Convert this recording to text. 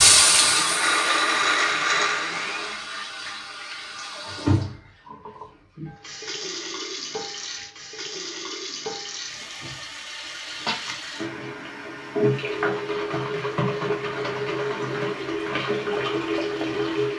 (no speech)